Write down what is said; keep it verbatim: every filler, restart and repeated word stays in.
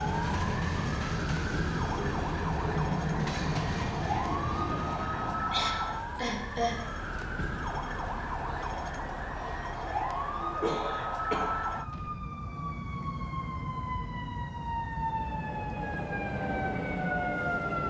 (no speech)